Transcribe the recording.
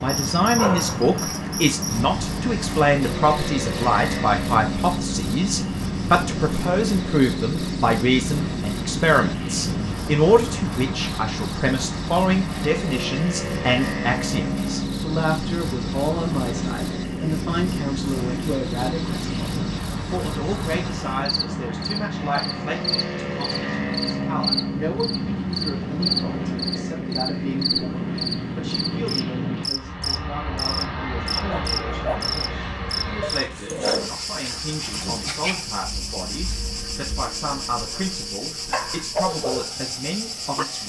My design in this book is not to explain the properties of light by hypotheses, but to propose and prove them by reason and experiments, in order to which I shall premise the following definitions and axioms. The laughter was all on my side, and the fine counsellor went to a rather critical. For at all greater sizes there is too much light reflected to constitute its colour. No one can accuse her of any fault except that of being poor, but she yielded only because it was not allowed to be reflected, not by impinging on the solid parts of bodies, but by some other principle. It's probable that as many of its